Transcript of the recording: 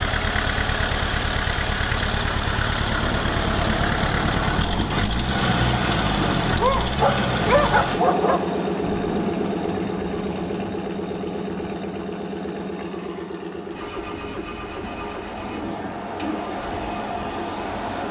(no speech)